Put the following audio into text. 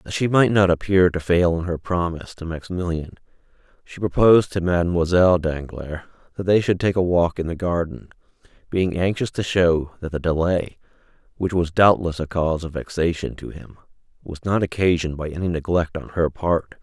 She might not appear to fail in her promise to Maximilian. She proposed to Mademoiselle Danglars that they should take a walk in the garden, being anxious to show that the delay, which was doubtless a cause of vexation to him, was not occasioned by any neglect on her part,